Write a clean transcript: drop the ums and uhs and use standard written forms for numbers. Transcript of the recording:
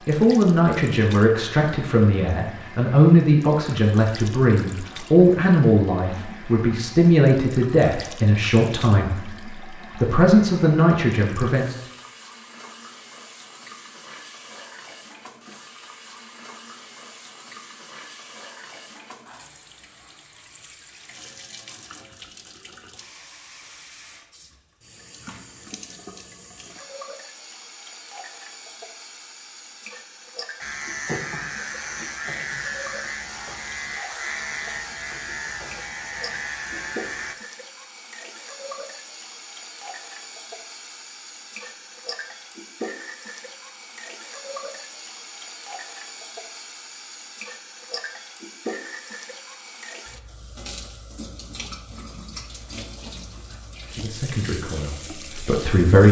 If all the nitrogen were extracted from the air and only the oxygen left to breathe, all animal life would be stimulated to death in a short time. The presence of the nitrogen prevents the secondary coil, but through very